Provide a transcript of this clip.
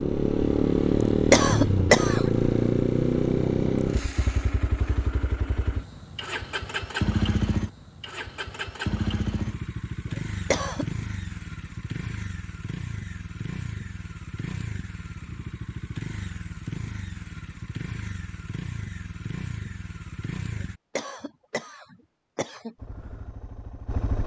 (no speech)